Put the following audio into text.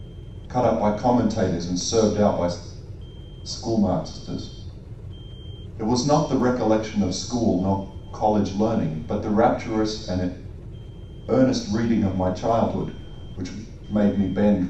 cut up by commentators and served out by schoolmasters. It was not the recollection of school, nor college learning, but the rapturous and earnest reading of my childhood, which made me bend